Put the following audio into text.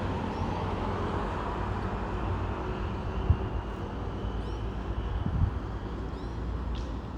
(no speech)